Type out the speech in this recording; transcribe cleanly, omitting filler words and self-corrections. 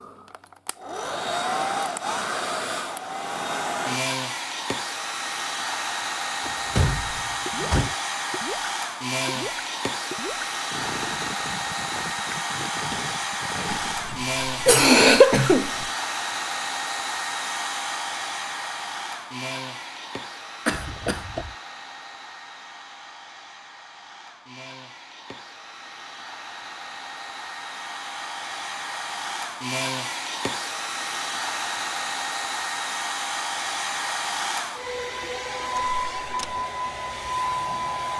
(no speech)